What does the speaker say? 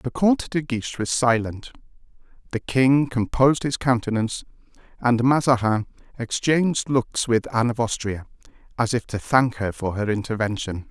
The Comte de Guiche was silent. The king composed his countenance, and Mazarin exchanged looks with Anne of Austria, as if to thank her for her intervention.